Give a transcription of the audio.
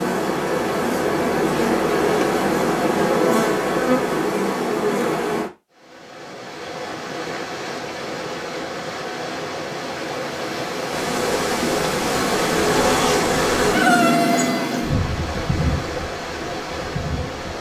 (no speech)